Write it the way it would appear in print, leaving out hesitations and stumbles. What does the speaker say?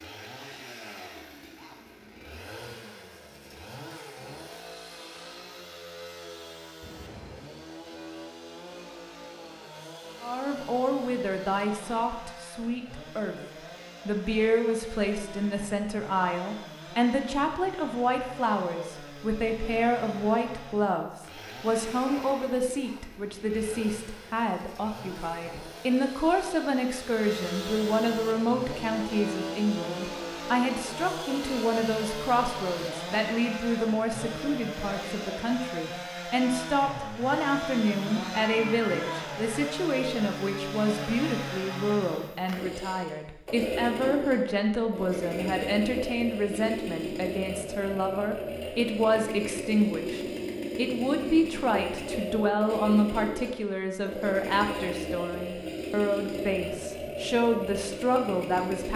Carve or wither thy soft, sweet earth. The bier was placed in the center aisle, and the chaplet of white flowers, with a pair of white gloves, was hung over the seat which the deceased had occupied. In the course of an excursion through one of the remote counties of England, I had struck into one of those crossroads that lead through the more secluded parts of the country, and stopped one afternoon at a village, the situation of which was beautifully rural and retired. If ever her gentle bosom had entertained resentment against her lover, it was extinguished. It would be trite to dwell on the particulars of her after-story. Her own face showed the struggle that was